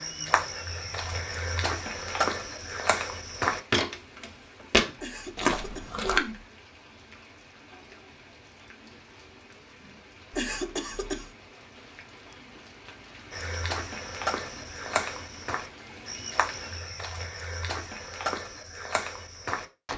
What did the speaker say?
(no speech)